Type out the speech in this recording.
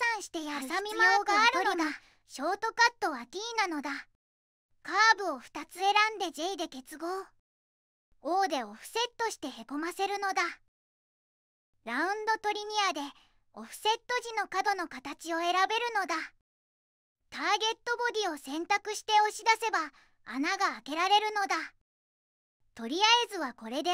算してやる必要があるのだ。ショートカットは T なのだ。カーブを2つ選んで J で結合。O でオフセットしてへこませるのだ。ラウンドトリニアでオフセット時の角の形を選べるのだ。ターゲットボディを選択して押し出せば穴が開けられるのだ。とりあえずはこれで